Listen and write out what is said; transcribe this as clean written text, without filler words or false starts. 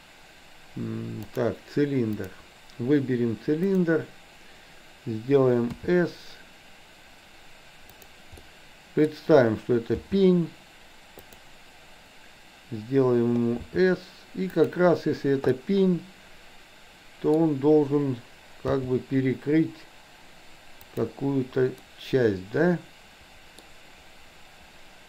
Так, цилиндр. Выберем цилиндр. Сделаем S. Представим, что это пень. Сделаем ему S. И как раз если это пень, то он должен как бы перекрыть какую-то часть, да?